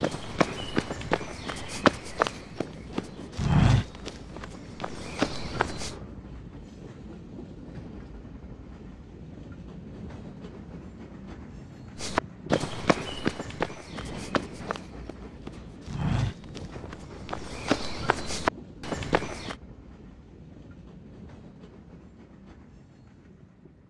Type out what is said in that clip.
(no speech)